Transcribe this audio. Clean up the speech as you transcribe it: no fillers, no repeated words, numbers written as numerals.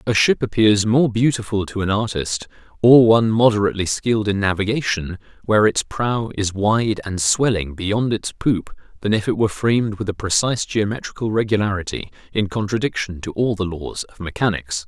A ship appears more beautiful to an artist, or one moderately skilled in navigation, where its prow is wide and swelling beyond its poop, than if it were framed with a precise geometrical regularity, in contradiction to all the laws of mechanics.